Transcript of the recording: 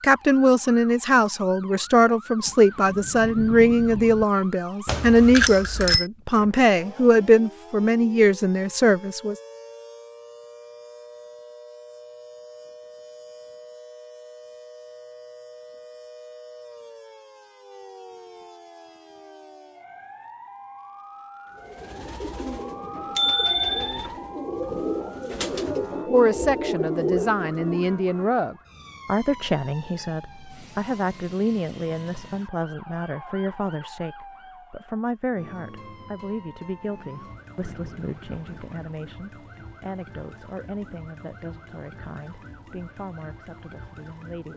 Captain Wilson and his household were startled from sleep by the sudden ringing of the alarm bells, and a negro servant, Pompey, who had been for many years in their service, was or a section of the design in the Indian rug. "Arthur Channing," he said, "I have acted leniently in this unpleasant matter for your father's sake, but from my very heart I believe you to be guilty." Listless mood changing to animation, anecdotes or anything of that desultory kind being far more acceptable to the young lady